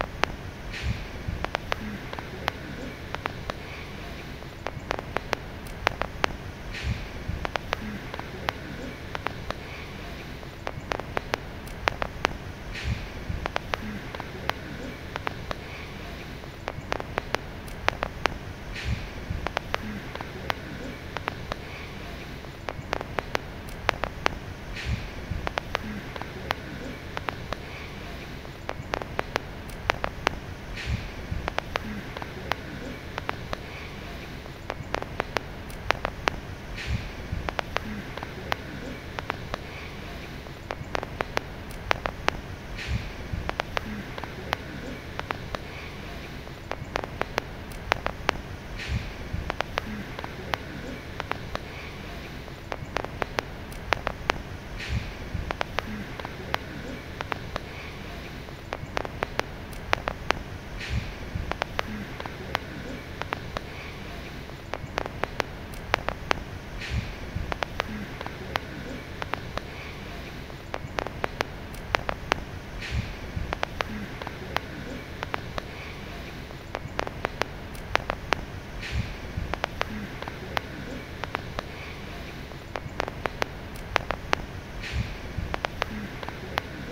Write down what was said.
(no speech)